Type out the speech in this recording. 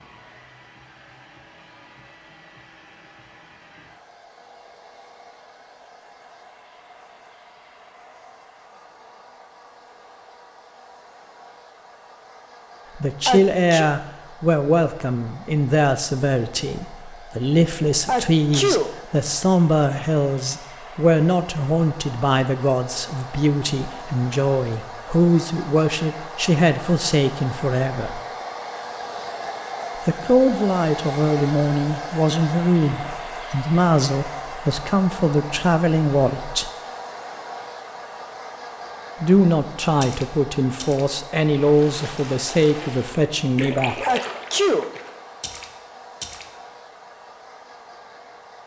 The chill air were welcome in their severity. The leafless trees, the sombre hills, were not haunted by the gods of beauty and joy, whose worship she had forsaken forever. The cold light of early morning was in the room, and Maso was come for the travelling wallet. Do not try to put in force any laws for the sake of fetching me back.